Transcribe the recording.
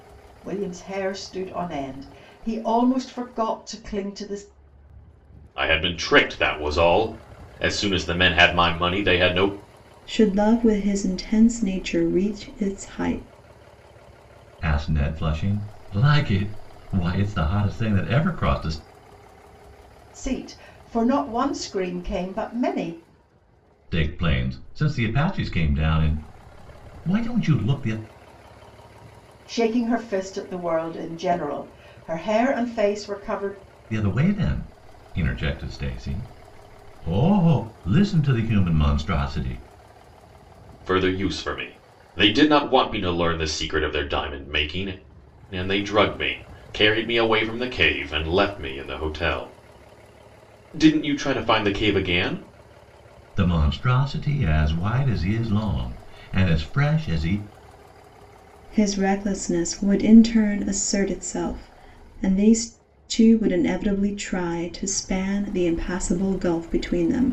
William's hair stood on end. He almost forgot to cling to the... I had been tricked, that was all. As soon as the men had my money, they had no... Should love with his intense nature reach its height? Asked Ned, flushing. Like it? Why, it's the hottest thing that ever crossed us. Seat, for not one scream came, but many. Staked plains, since the Apaches came down and... Why don't you look the... Shaking her fist at the world in general. Her hair and face were covered... The other way then, interjected Stacy. Oh, listen to the human monstrosity. Further use for me. They did not want me to learn the secret of their diamond making, and they drugged me, carried me away from the cave, and left me in the hotel. Didn't you try to find the cave again? The monstrosity as wide as he is long, and as fresh as he... His recklessness would in turn assert itself, and these two would inevitably try to span the impassable gulf between them.